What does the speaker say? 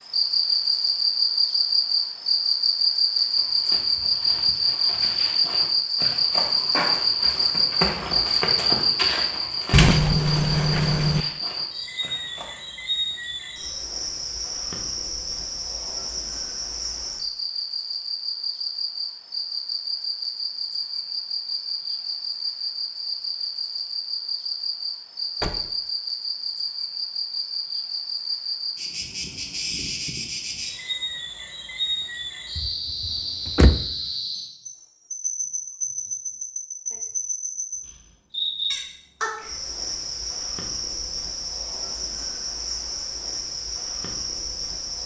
(no speech)